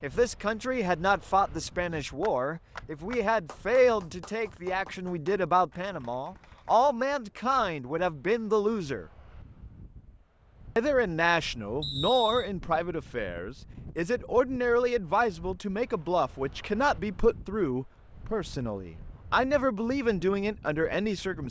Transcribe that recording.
If this country had not fought the Spanish War, if we had failed to take the action we did about Panama, all mankind would have been the loser. Neither in national nor in private affairs is it ordinarily advisable to make a bluff which cannot be put through personally. I never believe in doing it under any circumstances.